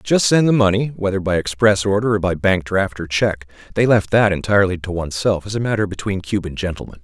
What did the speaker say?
Just send the money, whether by express order or by bank draft or check. They left that entirely to oneself as a matter between Cuban gentlemen.